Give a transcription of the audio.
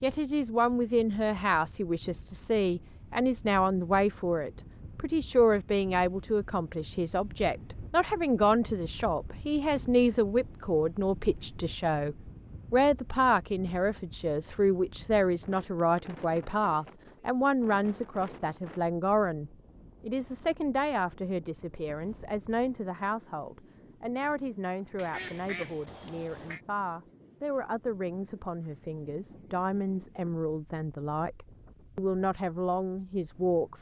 Yet it is one within her house he wishes to see, and is now on the way for it, pretty sure of being able to accomplish his object. Not having gone to the shop, he has neither whipcord nor pitch to show. Rare the park in Herefordshire through which there is not a right-of-way path, and one runs across that of Llangorren. It is the second day after her disappearance, as known to the household, and now it is known throughout the neighbourhood, near and far. There were other rings upon her fingers, diamonds, emeralds, and the like. He will not have long his walk